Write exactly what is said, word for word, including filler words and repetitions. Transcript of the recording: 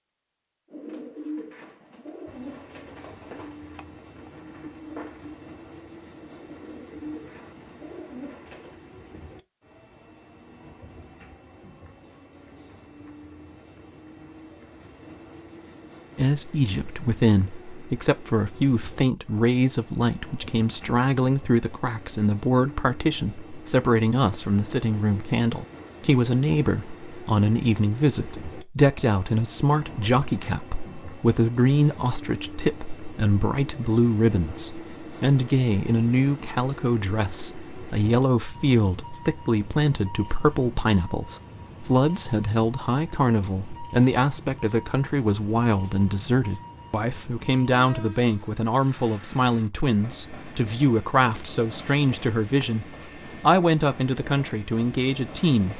As Egypt within, except for a few faint rays of light which came straggling through the cracks in the board partition separating us from the sitting-room candle. He was a neighbour on an evening visit, decked out in a smart jockey cap with a green ostrich tip and bright blue ribbons, and gay in a new calico dress, a yellow field thickly planted to purple pineapples. Floods had held high carnival, and the aspect of the country was wild and deserted. Wife, who came down to the bank with an armful of smiling twins, to view a craft so strange to her vision, I went up into the country to engage a team